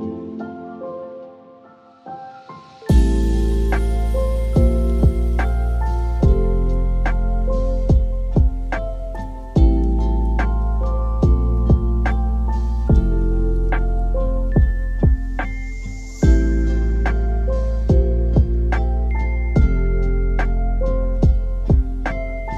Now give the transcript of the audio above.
(no speech)